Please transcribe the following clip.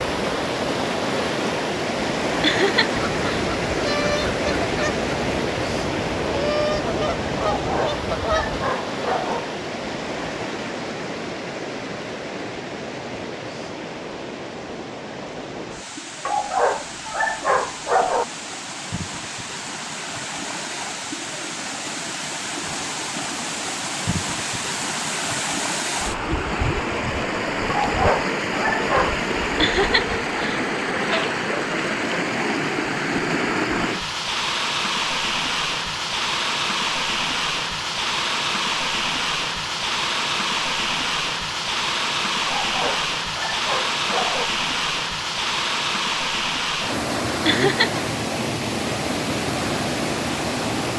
Ha ha ha!